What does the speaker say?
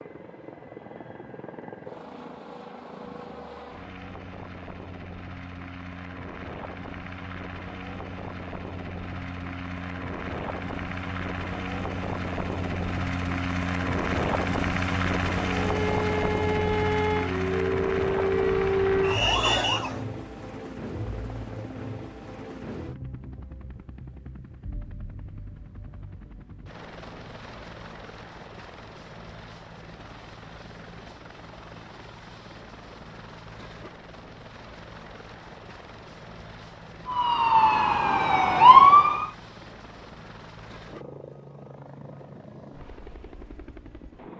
(no speech)